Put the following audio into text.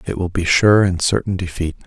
it will be sure and certain defeat.